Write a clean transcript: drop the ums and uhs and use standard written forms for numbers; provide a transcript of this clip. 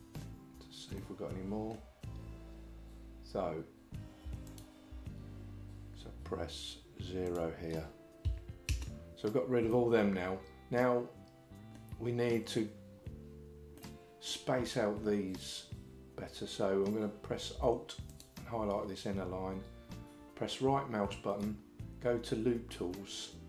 to see if we've got any more. So press 0 here. So I've got rid of all them now. Now we need to space out these better, so I'm going to press Alt and highlight this inner line, press right mouse button, go to Loop Tools